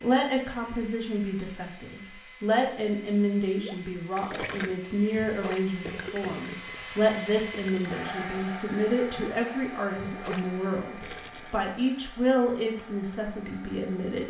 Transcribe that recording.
Let a composition be defective. Let an emendation be wrought in its mere arrangement of form. Let this emendation be submitted to every artist in the world. By each will its necessity be admitted,